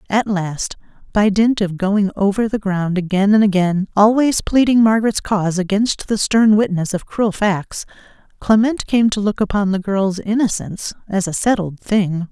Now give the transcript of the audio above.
At last, by dint of going over the ground again and again, always pleading Margaret's cause against the stern witness of cruel facts, Clement came to look upon the girl's innocence as a settled thing.